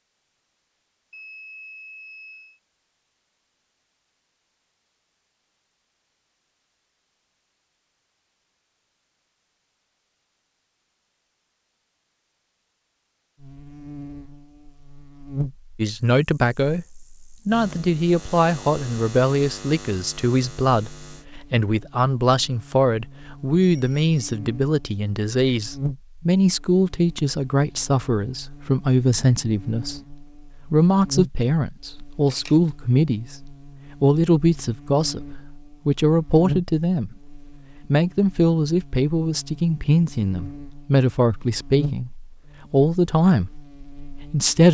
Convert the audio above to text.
Is no tobacco, neither did he apply hot and rebellious liquors to his blood, and with unblushing forehead wooed the means of debility and disease. Many school teachers are great sufferers from oversensitiveness. Remarks of parents, or school committees, or little bits of gossip, which are reported to them, make them feel as if people were sticking pins in them, metaphorically speaking, all the time, instead